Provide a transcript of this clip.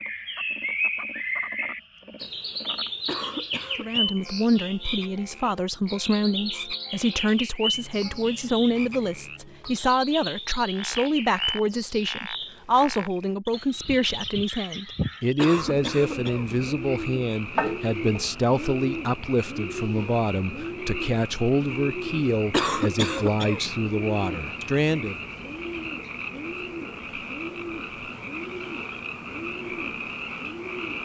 Around him with wonder and pity at his father's humble surroundings. As he turned his horse's head towards his own end of the lists, he saw the other trotting slowly back towards his station, also holding a broken spear shaft in his hand. It is as if an invisible hand had been stealthily uplifted from the bottom to catch hold of her keel as it glides through the water. Stranded.